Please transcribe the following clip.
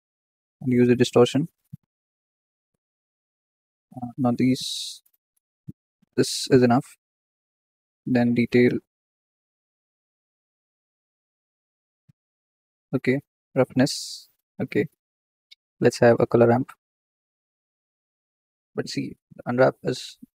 and use a distortion. Now this is enough. Then detail. Okay, roughness. Okay, let's have a color ramp. But see, the unwrap is